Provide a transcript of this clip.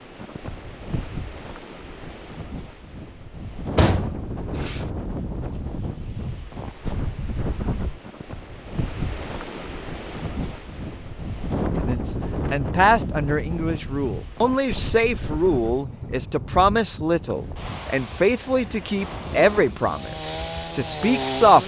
And passed under English rule. Only safe rule is to promise little, and faithfully to keep every promise, to speak softly,